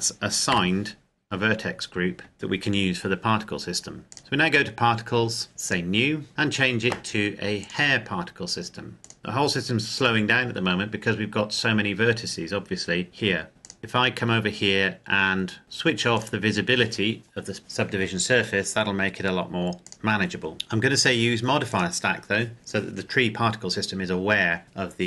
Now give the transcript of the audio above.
assigned a vertex group that we can use for the particle system. So we now go to Particles, say New, and change it to a hair particle system. The whole system's slowing down at the moment because we've got so many vertices, obviously, here. If I come over here and switch off the visibility of the subdivision surface, that'll make it a lot more manageable. I'm going to say use modifier stack though, so that the tree particle system is aware of the